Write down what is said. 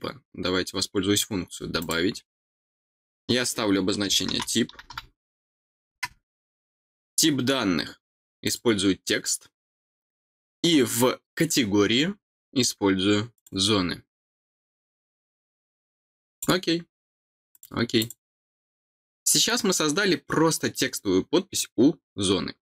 типа. Давайте воспользуюсь функцию «добавить». Я ставлю обозначение «тип». Тип данных использую текст. И в категории использую зоны. Окей. Окей. Сейчас мы создали просто текстовую подпись у зоны.